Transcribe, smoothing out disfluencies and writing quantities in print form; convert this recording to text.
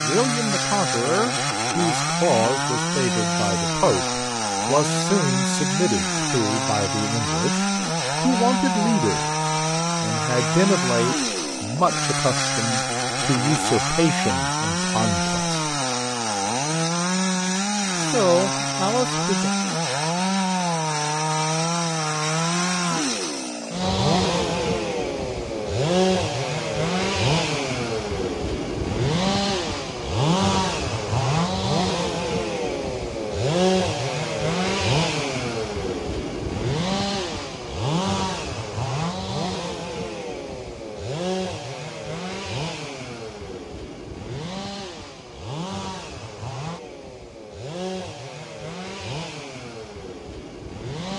William the Conqueror, whose cause was favored by the Pope, was soon submitted to by the English, who wanted leaders, and had been of late much accustomed to usurpation and conquest. So Alice began.